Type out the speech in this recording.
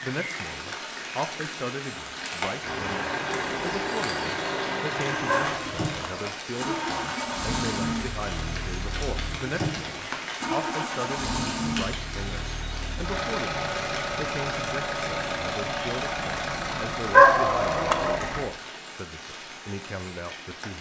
The next morning, off they started again, bright and early, but before long they came to one stone, another still to come, as they left the island the day before. The next morning, off they started again, bright and early, and before long they came to great stone, another still to come, as they left the island the day before. Said the Fish, and he counted out the 200